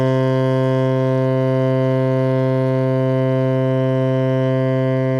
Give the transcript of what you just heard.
(no speech)